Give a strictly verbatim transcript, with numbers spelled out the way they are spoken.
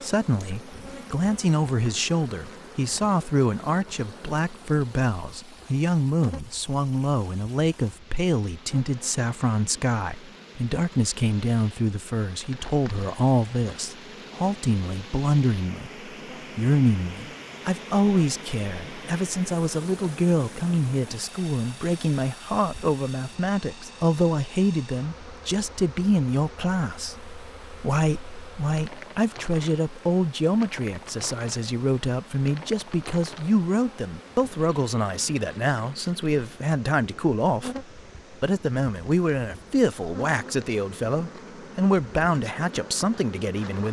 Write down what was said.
Suddenly, glancing over his shoulder, he saw through an arch of black fir boughs a young moon swung low in a lake of palely tinted saffron sky. And darkness came down through the firs. He told her all this, haltingly, blunderingly, yearningly. "I've always cared, ever since I was a little girl coming here to school and breaking my heart over mathematics, although I hated them, just to be in your class. Why, why, I've treasured up old geometry exercises you wrote out for me just because you wrote them." Both Ruggles and I see that now, since we have had time to cool off. But at the moment we were in a fearful wax at the old fellow, and we're bound to hatch up something to get even with.